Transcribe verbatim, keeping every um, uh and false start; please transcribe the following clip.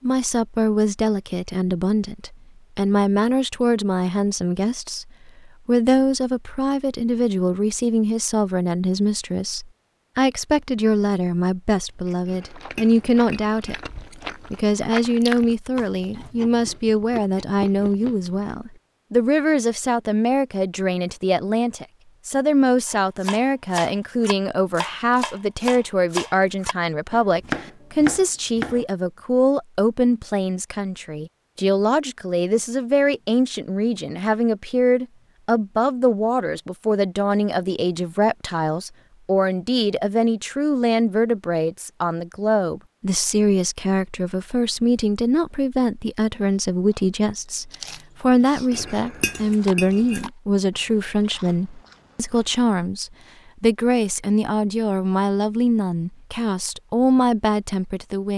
My supper was delicate and abundant, and my manners towards my handsome guests were those of a private individual receiving his sovereign and his mistress. I expected your letter, my best beloved, and you cannot doubt it, because as you know me thoroughly, you must be aware that I know you as well. The rivers of South America drain into the Atlantic. Southernmost South America, including over half of the territory of the Argentine Republic, consists chiefly of a cool, open plains country. Geologically, this is a very ancient region, having appeared above the waters before the dawning of the age of reptiles, or indeed of any true land vertebrates on the globe. The serious character of a first meeting did not prevent the utterance of witty jests, for in that respect M. de Bernis was a true Frenchman. Physical charms, the grace and the ardor of my lovely nun cast all my bad temper to the wind.